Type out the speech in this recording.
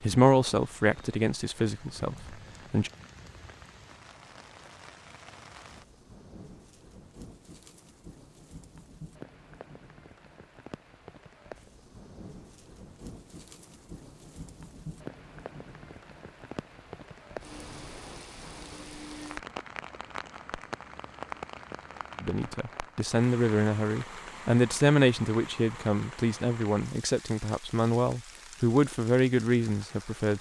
His moral self reacted against his physical self, and Benito descend the river in a hurry, and the determination to which he had come pleased everyone, excepting perhaps Manuel, who would, for very good reasons, have preferred